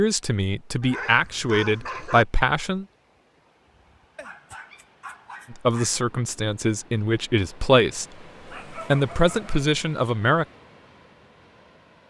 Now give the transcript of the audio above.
appears to me to be actuated by passion of the circumstances in which it is placed, and the present position of America